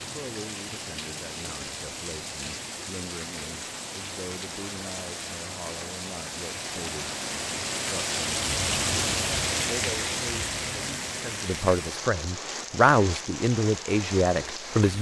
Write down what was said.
Slowly we descended that mountain-swept lake, lingeringly, as though the brooding eyes in their hollow were not yet faded. The part of his friend roused the indolent Asiatic from his